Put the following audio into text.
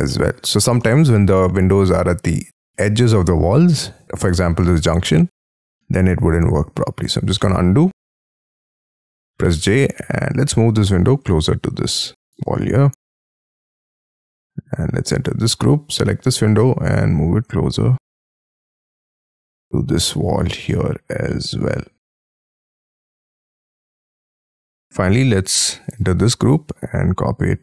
as well. So sometimes when the windows are at the edges of the walls, for example, this junction, then it wouldn't work properly. So I'm just going to undo, press J, and let's move this window closer to this wall here. And let's enter this group, select this window and move it closer to this wall here as well. Finally, let's enter this group and copy it